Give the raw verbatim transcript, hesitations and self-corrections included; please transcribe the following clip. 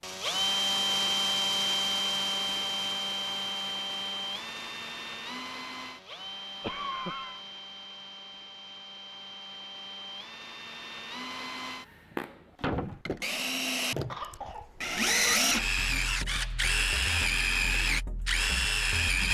(no speech)